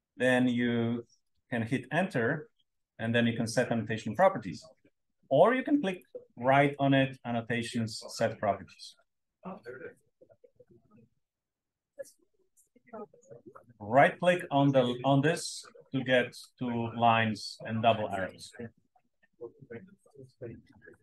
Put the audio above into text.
then you can hit enter, and then you can set annotation properties. Or you can click right on it, annotations, set properties. Right click on this to get to lines and double arrows.